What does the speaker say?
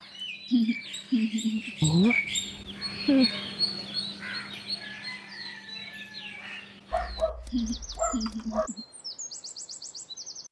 (no speech)